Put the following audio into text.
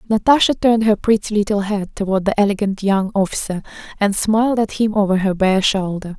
Natasha turned her pretty little head toward the elegant young officer and smiled at him over her bare shoulder.